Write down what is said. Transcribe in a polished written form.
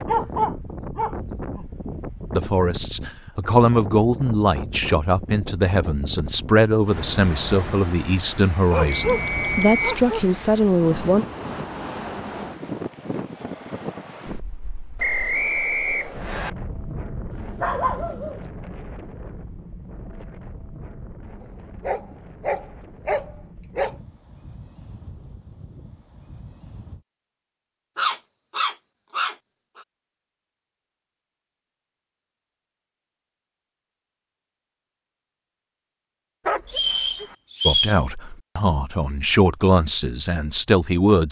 the forests, a column of golden light shot up into the heavens and spread over the semicircle of the eastern horizon. That struck him suddenly with one. Dropped out, heart on short glances and stealthy words